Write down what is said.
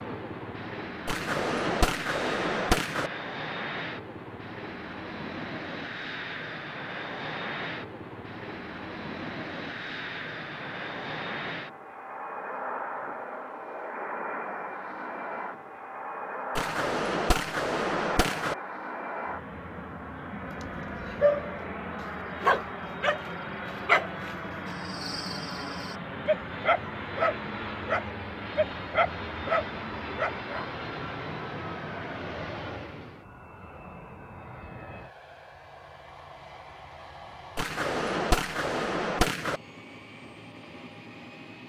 (no speech)